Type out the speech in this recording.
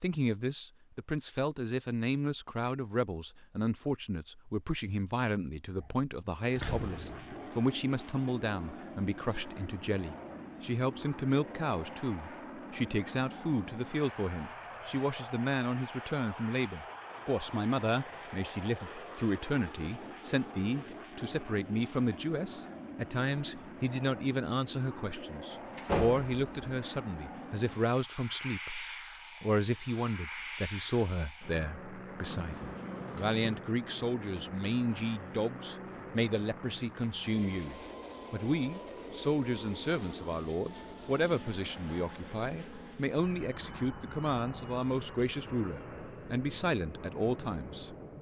Thinking of this, the Prince felt as if a nameless crowd of rebels and unfortunates were pushing him violently to the point of the highest obelisk, from which he must tumble down and be crushed into jelly. She helps him to milk cows too. She takes out food to the field for him. She washes the man on his return from labor. Of course, my mother, may she live through eternity, sent thee to separate me from the Jewess. At times he did not even answer her questions, or he looked at her suddenly as if roused from sleep, or as if he wondered that he saw her there beside him. Valiant Greek soldiers, mangy dogs, may the leprosy consume you. But we, soldiers and servants of our Lord, whatever position we occupy, may only execute the commands of our most gracious ruler, and be silent at all times.